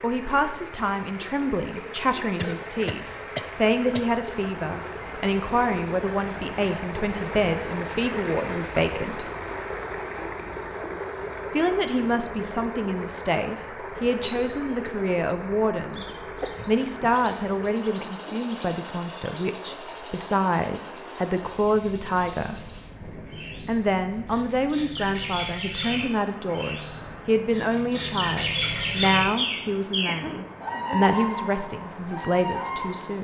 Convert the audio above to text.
For he passed his time in trembling, chattering his teeth, saying that he had a fever, and inquiring whether one of the 8 and 20 beds in the fever ward was vacant. Feeling that he must be something in the state, he had chosen the career of warden. Many stars had already been consumed by this monster which, besides, had the claws of a tiger. And then, on the day when his grandfather had turned him out of doors, he had been only a child. Now he was a man, and that he was resting from his labours too soon.